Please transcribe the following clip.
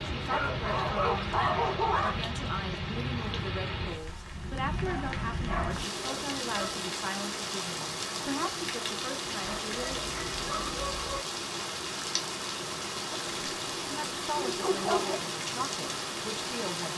She felt the blood flowing in her handsome eyes moving over the red coals, but after about half an hour she spoke out aloud to the silence of the room. Perhaps it was the first time she really Catholicism and novel rocket, which Theo had